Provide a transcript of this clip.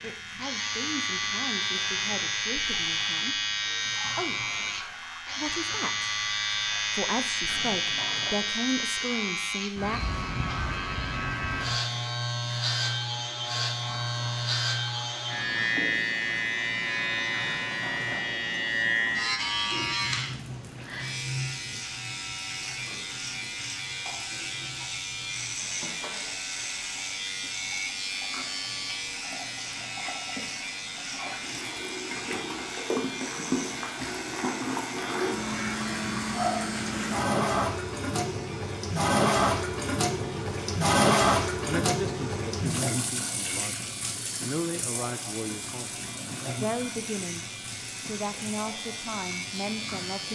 It has been some time since we've heard a shriek of you, Tom. Oh, what is that? For as she spoke, there came a scream so loud. Very beginning, so that in after time men shall not